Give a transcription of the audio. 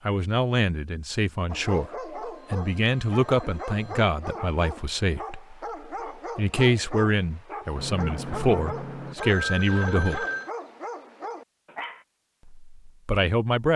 I was now landed and safe on shore, and began to look up and thank God that my life was saved. In a case wherein, there was some minutes before, scarce any room to hope. But I held my breath.